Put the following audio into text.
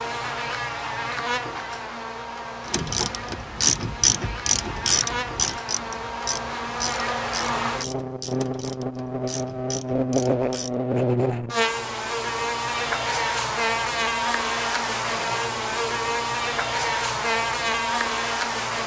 (no speech)